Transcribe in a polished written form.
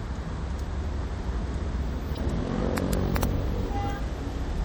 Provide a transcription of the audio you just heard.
(no speech)